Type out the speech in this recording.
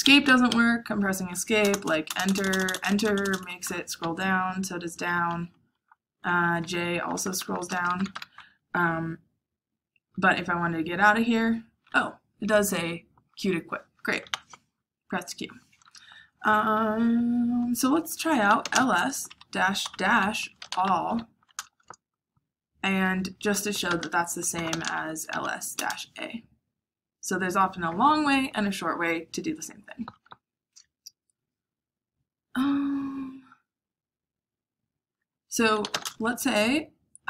Escape doesn't work. I'm pressing escape, like enter. Enter makes it scroll down, so does down. J also scrolls down. But if I wanted to get out of here, oh, it does say Q to quit. Great. Press Q. So let's try out ls-all, and just to show that that's the same as ls-a. So there's often a long way and a short way to do the same thing. So let's say